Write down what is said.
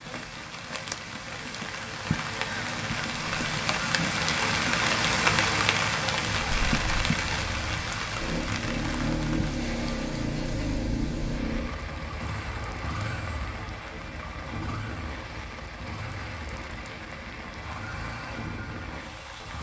(no speech)